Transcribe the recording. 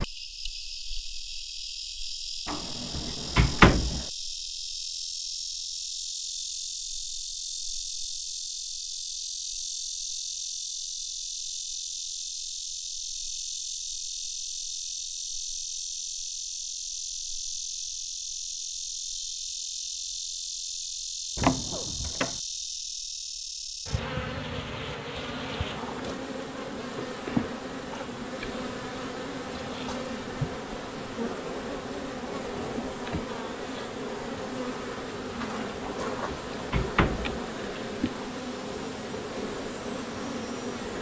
(no speech)